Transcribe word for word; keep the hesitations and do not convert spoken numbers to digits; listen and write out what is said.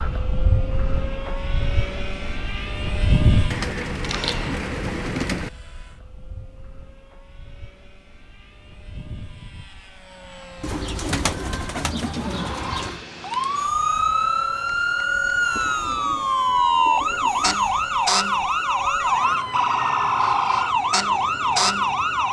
(no speech)